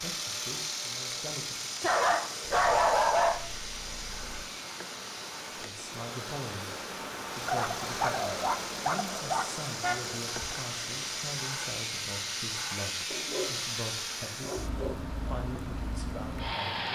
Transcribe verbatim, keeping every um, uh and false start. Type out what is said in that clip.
It's like the following. According to the pattern, once the sun will be at the castle, stand inside the box this block. This box has it. Finally, it's around